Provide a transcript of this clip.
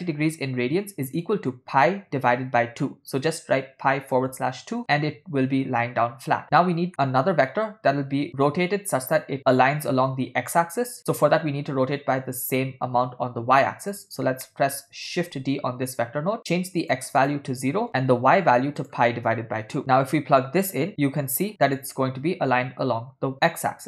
degrees in radians is equal to pi divided by 2. So just write pi/2 and it will be lying down flat. Now we need another vector that will be rotated such that it aligns along the x-axis. So for that we need to rotate by the same amount on the y-axis. So let's press Shift D on this vector node, change the x value to 0 and the y value to pi divided by 2. Now if we plug this in, you can see that it's going to be aligned along the x-axis.